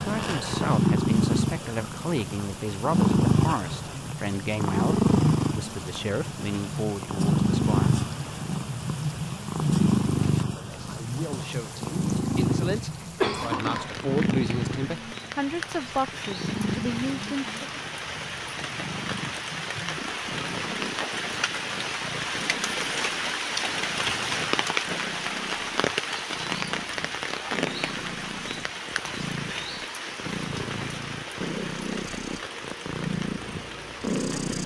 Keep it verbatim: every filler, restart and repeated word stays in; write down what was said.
Sergeant South has been suspected of colleaguing with these robbers in the forest, friend Gainwell, whispered the sheriff, leaning forward towards the squire. I will show it to you, insolent, cried Master Ford, losing his temper. Hundreds of boxes to be used in...